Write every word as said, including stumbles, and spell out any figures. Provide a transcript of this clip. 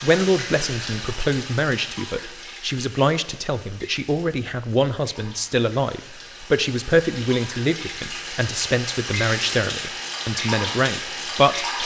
When Lord Blessington proposed marriage to her, she was obliged to tell him that she already had one husband still alive, but she was perfectly willing to live with him and dispense with the marriage ceremony, and to men of rank. But